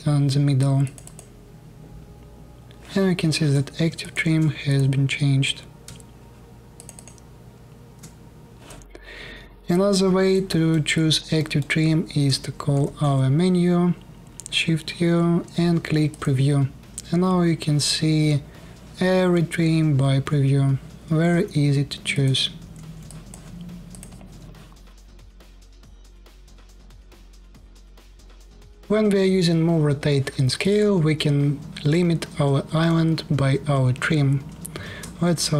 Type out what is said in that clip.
down the middle. And we can see that active trim has been changed. Another way to choose active trim is to call our menu, Shift U, and click Preview. And now you can see every trim by preview. Very easy to choose. When we are using Move, Rotate and Scale, we can limit our island by our trim. Let's